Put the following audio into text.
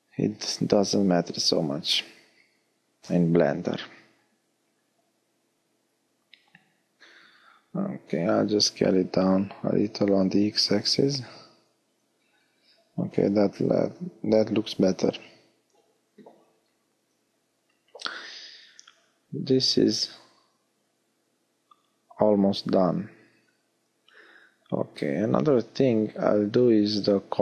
it doesn't matter so much in Blender. Okay, I'll just scale it down a little on the x-axis. Okay, that looks better. This is almost done. Okay, another thing I'll do is the